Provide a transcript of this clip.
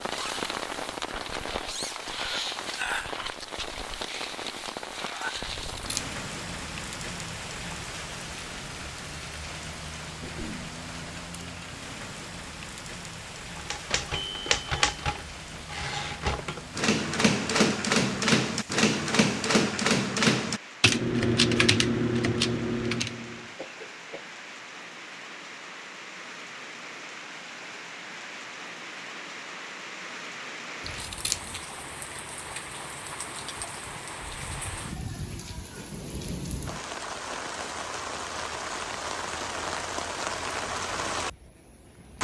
(no speech)